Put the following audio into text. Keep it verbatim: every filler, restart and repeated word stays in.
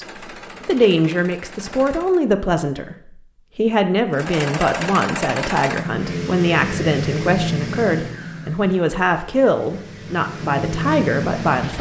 The danger makes the sport only the pleasanter. He had never been but once at a tiger hunt, when the accident in question occurred, and when he was half killed, not by the tiger, but by the